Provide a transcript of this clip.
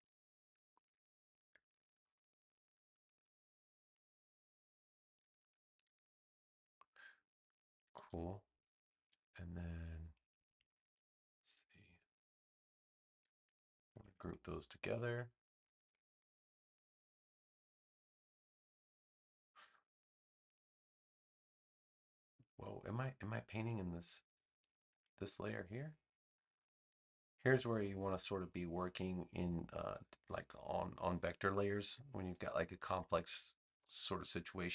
Cool. And then let's see. I'm going to group those together. Whoa, am I painting in this layer here? Here's where you want to sort of be working in like on vector layers when you've got like a complex sort of situation.